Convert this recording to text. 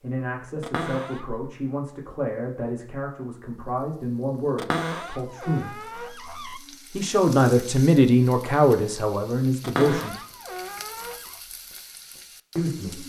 In an access of self-reproach, he once declared that his character was comprised in one word, poltroon. He showed neither timidity nor cowardice, however, in his devotion. Excuse me.